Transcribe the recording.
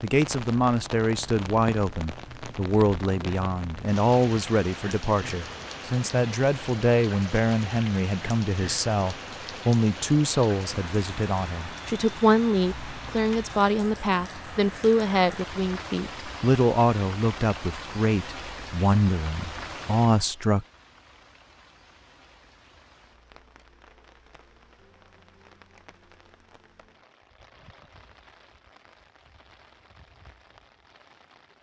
The gates of the monastery stood wide open. The world lay beyond, and all was ready for departure. Since that dreadful day when Baron Henry had come to his cell, only 2 souls had visited Otto. She took one leap, clearing its body on the path, then flew ahead with winged feet. Little Otto looked up with great, wondering, awe-struck